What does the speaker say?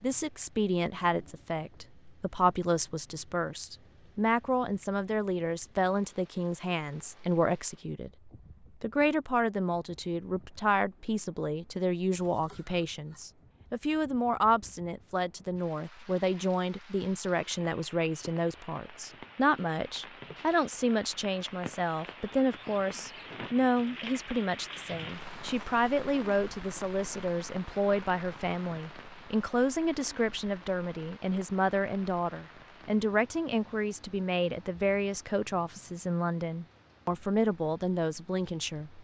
This expedient had its effect. The populace was dispersed. Mackerel and some of their leaders fell into the king's hands and were executed. The greater part of the multitude retired peaceably to their usual occupations. A few of the more obstinate fled to the north, where they joined the insurrection that was raised in those parts. Not much. I don't see much change myself, but then, of course, no, he's pretty much the same. She privately wrote to the solicitors employed by her family, enclosing a description of Dermody and his mother and daughter, and directing inquiries to be made at the various coach offices in London, more formidable than those of Lincolnshire.